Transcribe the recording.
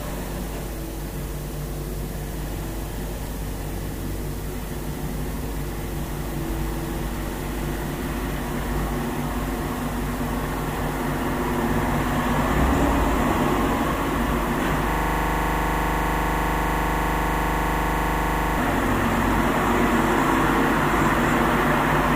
(no speech)